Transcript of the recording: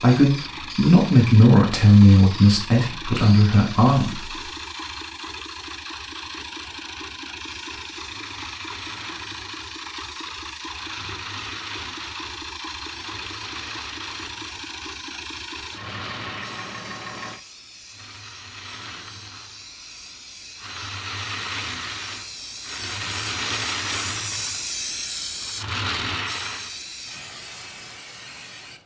I could not let Nora tell me what Miss Etty put under her arm.